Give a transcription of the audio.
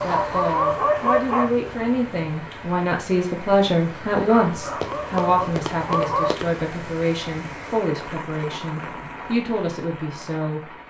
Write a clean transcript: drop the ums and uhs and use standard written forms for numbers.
that failed. Why did we wait for anything? Why not seize the pleasure at once? How often is happiness destroyed by preparation, foolish preparation? You told us it would be so.